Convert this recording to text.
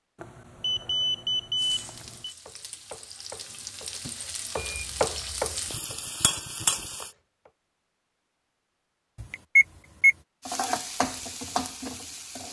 (no speech)